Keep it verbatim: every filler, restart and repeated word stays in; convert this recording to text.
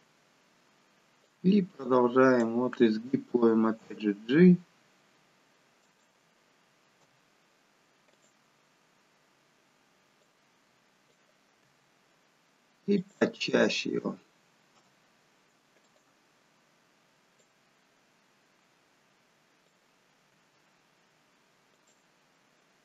И продолжаем вот изгиб, ловим опять же G. И почаще его.